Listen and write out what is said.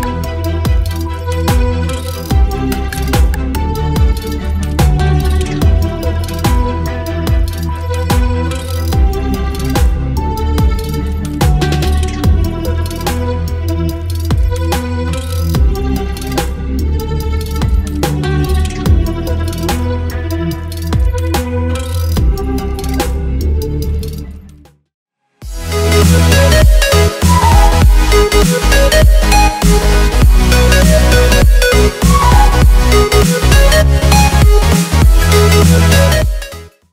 (no speech)